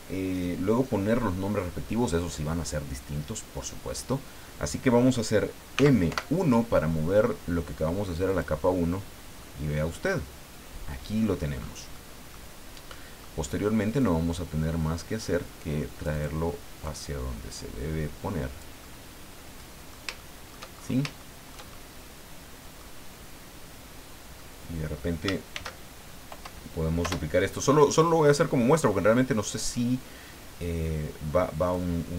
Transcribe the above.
luego poner los nombres respectivos, esos sí van a ser distintos, por supuesto. Así que vamos a hacer M1 para mover lo que acabamos de hacer a la capa 1. Y vea usted, aquí lo tenemos. Posteriormente no vamos a tener más que hacer que traerlo hacia donde se debe poner. ¿Sí? Y de repente podemos duplicar esto. Solo lo voy a hacer como muestra, porque realmente no sé si va un